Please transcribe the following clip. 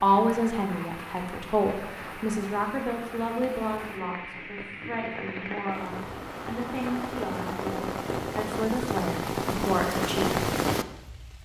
All was as Henry had foretold. Mrs. Rockerbilt's lovely blonde locks were frightfully moribund, and the famous tiara had slid aslant athwart her cheek.